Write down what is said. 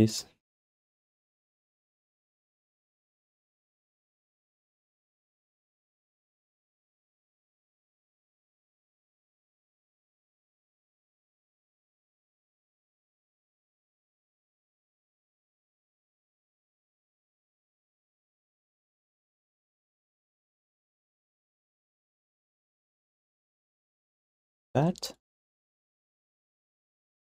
Peace. That